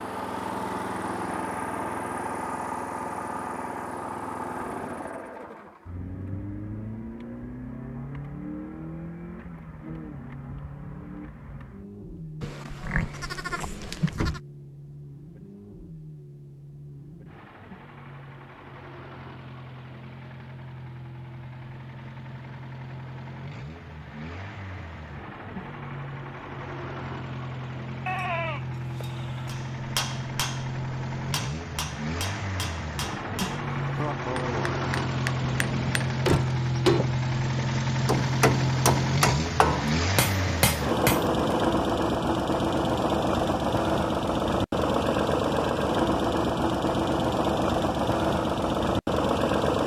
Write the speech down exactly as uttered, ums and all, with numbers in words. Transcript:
(no speech)